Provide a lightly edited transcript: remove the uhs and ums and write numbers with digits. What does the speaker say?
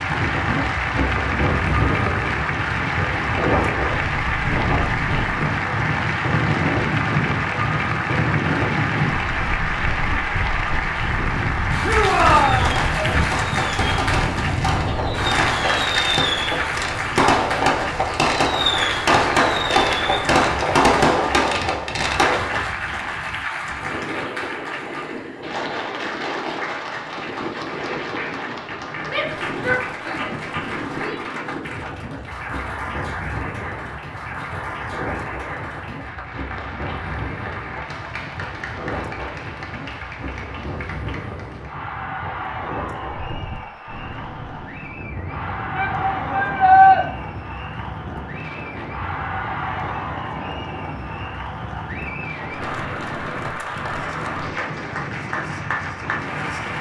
(no speech)